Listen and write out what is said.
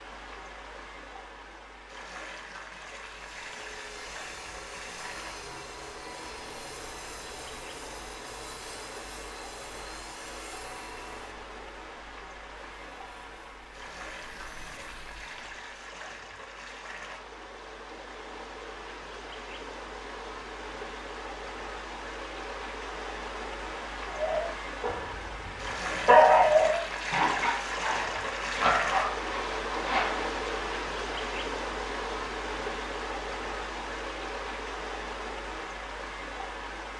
(no speech)